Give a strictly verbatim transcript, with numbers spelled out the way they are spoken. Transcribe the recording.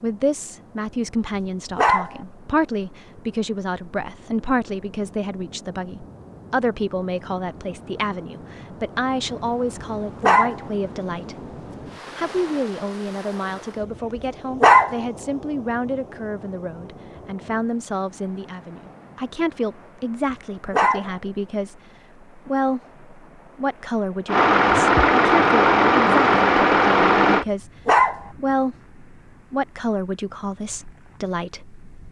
With this, Matthew's companion stopped talking, partly because she was out of breath, and partly because they had reached the buggy. Other people may call that place the Avenue, but I shall always call it the White Way of Delight. Have we really only another mile to go before we get home? They had simply rounded a curve in the road and found themselves in the Avenue. I can't feel exactly perfectly happy because, well, what color would you guess? I can't feel exactly perfectly happy because, well, what color would you call this? Delight.